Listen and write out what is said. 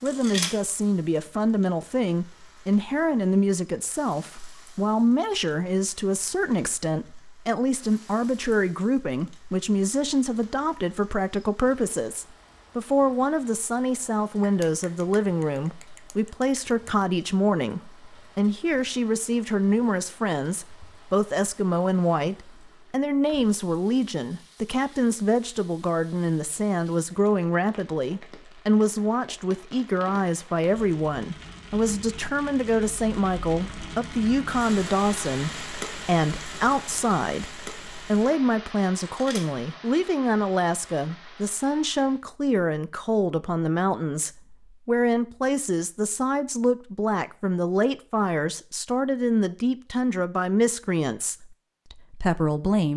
Rhythm does seem to be a fundamental thing inherent in the music itself, while measure is, to a certain extent, at least an arbitrary grouping which musicians have adopted for practical purposes. Before one of the sunny south windows of the living room, we placed her cot each morning, and here she received her numerous friends, both Eskimo and white, and their names were legion. The captain's vegetable garden in the sand was growing rapidly, and was watched with eager eyes by everyone. I was determined to go to St. Michael, up the Yukon to Dawson, and outside, and laid my plans accordingly. Leaving Unalaska, the sun shone clear and cold upon the mountains, where in places the sides looked black from the late fires started in the deep tundra by miscreants. Pepperell blamed